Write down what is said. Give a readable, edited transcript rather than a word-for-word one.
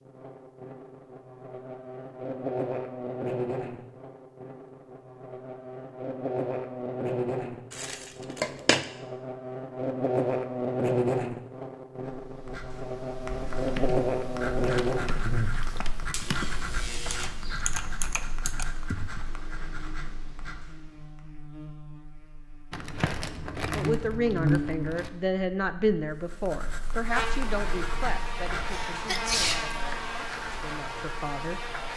With a ring on her finger that had not been there before. Perhaps you don't reflect that it took a good deal out of her father